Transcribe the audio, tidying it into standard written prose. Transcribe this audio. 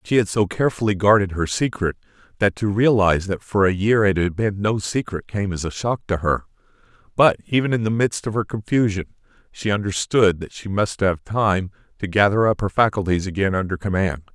She had so carefully guarded her secret that to realize that for a year it had been no secret came as a shock to her. But even in the midst of her confusion, she understood that she must have time to gather up her faculties again under command.